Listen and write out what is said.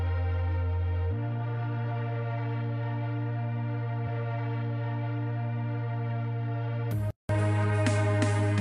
(no speech)